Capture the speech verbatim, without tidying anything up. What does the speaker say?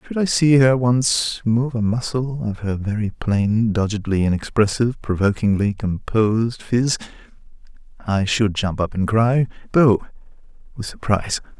Should I see her once move a muscle of her very plain, doggedly inexpressive, provokingly composed phiz, I should jump up and cry, boo, with surprise.